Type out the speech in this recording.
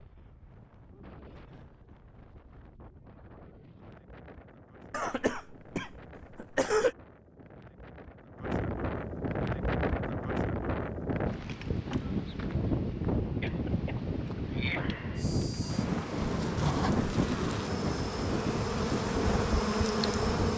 (no speech)